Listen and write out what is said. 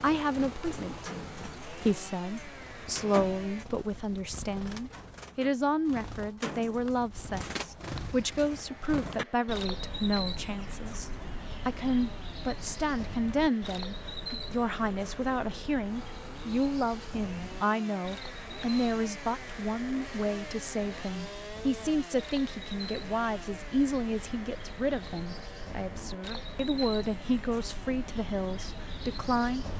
"I have an appointment," he said, slowly but with understanding. It is on record that they were love sets, which goes to prove that Beverly took no chances. "I can but stand condemned, then, your Highness, without a hearing." "You love him, I know, and there is but one way to save him." "He seems to think he can get wives as easily as he gets rid of them," I observed. "It would, and he goes free to the hills. Decline?